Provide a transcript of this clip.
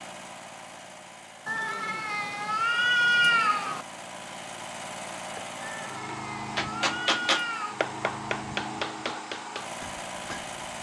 (no speech)